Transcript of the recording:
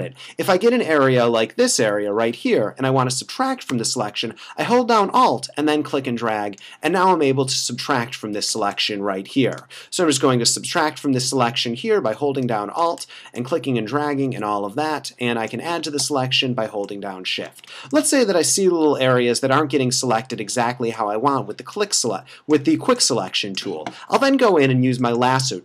If I get an area like this area right here and I want to subtract from the selection, I hold down Alt and then click and drag, and now I'm able to subtract from this selection right here. So I'm just going to subtract from this selection here by holding down Alt and clicking and dragging and all of that, and I can add to the selection by holding down Shift. Let's say that I see little areas that aren't getting selected exactly how I want with the quick selection tool. I'll then go in and use my lasso